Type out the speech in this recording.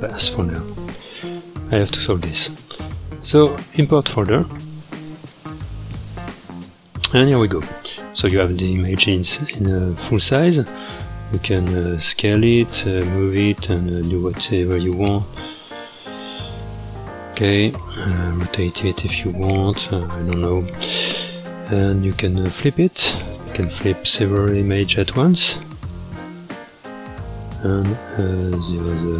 pass for now. I have to solve this. So import folder, and here we go. So you have the images in full size. You can scale it, move it, and do whatever you want. Okay, rotate it if you want, I don't know. And you can flip it. You can flip several images at once. And there was